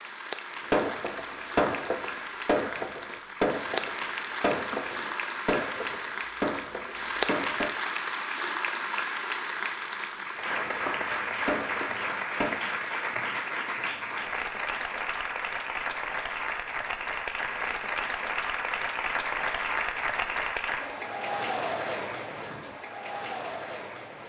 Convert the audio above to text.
(no speech)